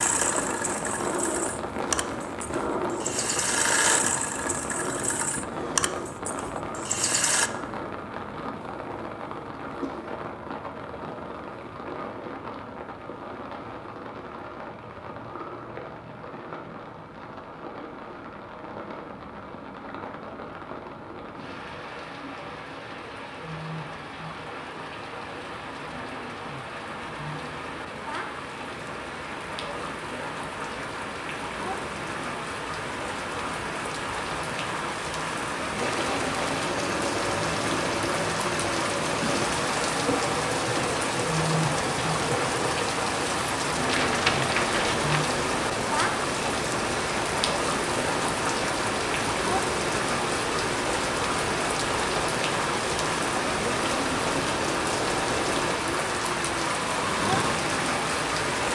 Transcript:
(no speech)